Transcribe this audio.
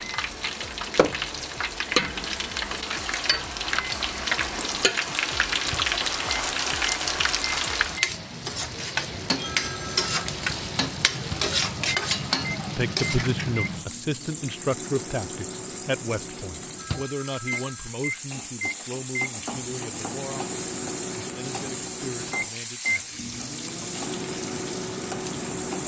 Takes the position of Assistant Instructor of Tactics at West Point. Whether or not he won promotion to the slow-moving machinery of the War Office, his energetic spirit demanded action.